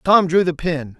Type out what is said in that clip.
Tom drew the pin.